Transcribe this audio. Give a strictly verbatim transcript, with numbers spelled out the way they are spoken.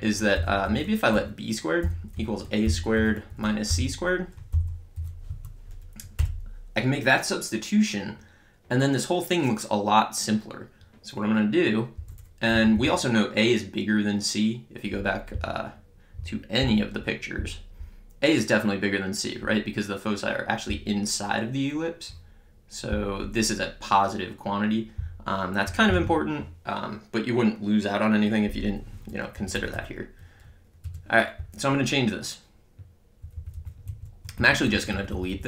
is that uh, maybe if I let b squared equals a squared minus c squared, I can make that substitution, and then this whole thing looks a lot simpler. So what I'm going to do, and we also know a is bigger than c if you go back uh, to any of the pictures. A is definitely bigger than c, right? Because the foci are actually inside of the ellipse. So this is a positive quantity. Um, that's kind of important, um, but you wouldn't lose out on anything if you didn't, you know, consider that here. All right, so I'm going to change this. I'm actually just going to delete